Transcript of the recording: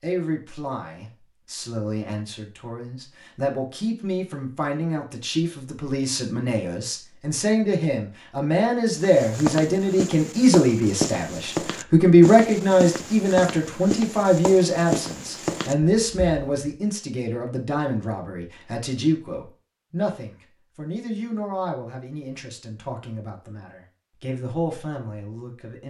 "A reply," slowly answered Torres, "that will keep me from finding out the chief of the police at Manaos and saying to him, 'A man is there whose identity can easily be established, who can be recognized even after 25 years' absence, and this man was the instigator of the diamond robbery at Tijuco.' Nothing, for neither you nor I will have any interest in talking about the matter." Gave the whole family a look of